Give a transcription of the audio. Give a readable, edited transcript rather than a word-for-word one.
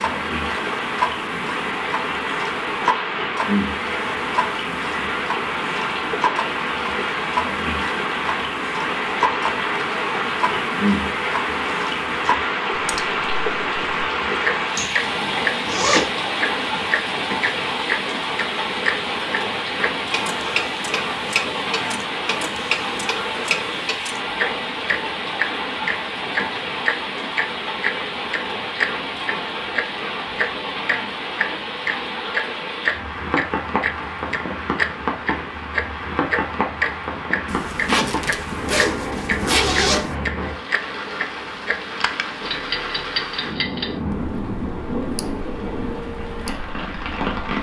(no speech)